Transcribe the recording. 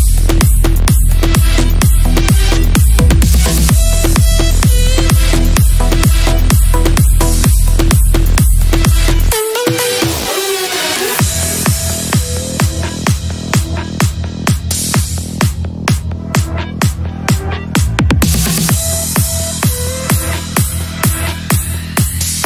(no speech)